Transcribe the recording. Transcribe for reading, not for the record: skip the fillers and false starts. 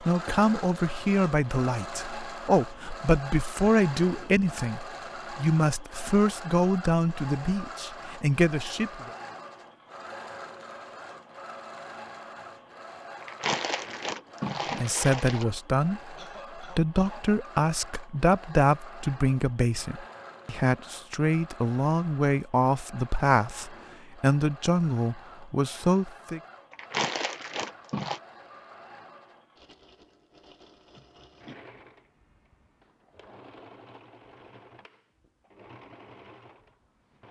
Now come over here by the light. Oh, but before I do anything, you must first go down to the beach and get a ship. And said that it was done, the doctor asked Dab-Dab to bring a basin. He had strayed a long way off the path, and the jungle was so thick